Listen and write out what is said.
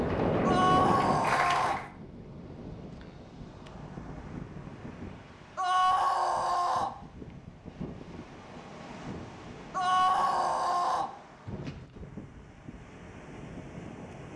(no speech)